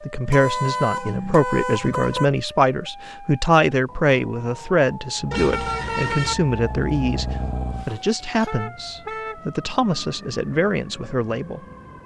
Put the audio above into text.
The comparison is not inappropriate as regards many spiders, who tie their prey with a thread to subdue it and consume it at their ease, but it just happens that the Thomisus is at variance with her label.